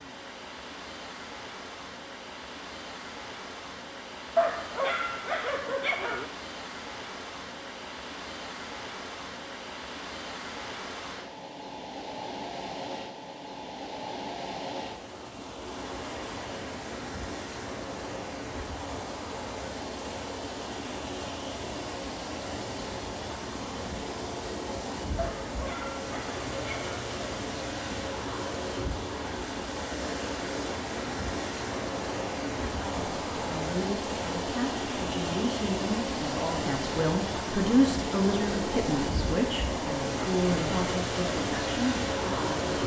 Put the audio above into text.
Cat introducing all cats will, produced a litter of kittens which, having a cool and healthy course of action,